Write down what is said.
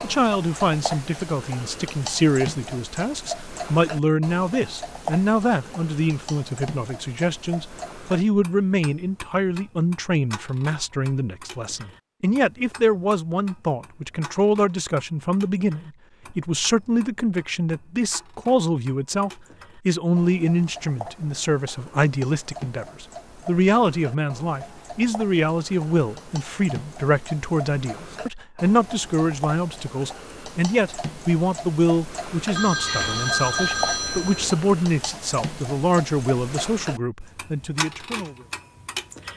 A child who finds some difficulty in sticking seriously to his tasks might learn now this and now that under the influence of hypnotic suggestions, but he would remain entirely untrained for mastering the next lesson. And yet, if there was one thought which controlled our discussion from the beginning, it was certainly the conviction that this causal view itself is only an instrument in the service of idealistic endeavors. The reality of man's life is the reality of will and freedom directed towards ideals, and not discouraged by obstacles, and yet we want the will which is not stubborn and selfish, but which subordinates itself to the larger will of the social group than to the eternal will.